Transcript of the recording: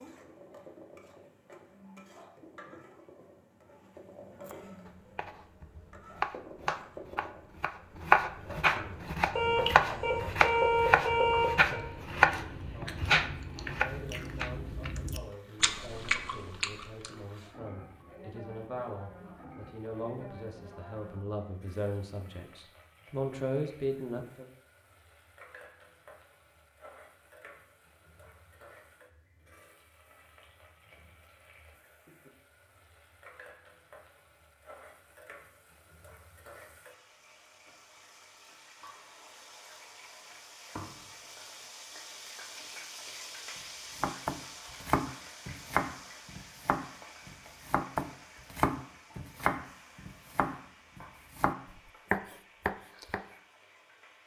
That he no longer possesses the help and love of his own subjects. Montrose beaten up.